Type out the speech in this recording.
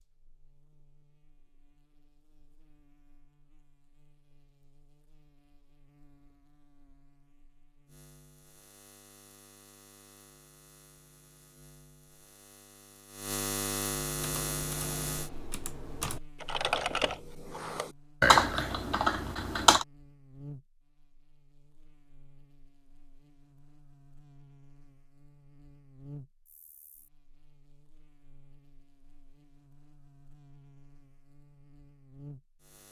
(no speech)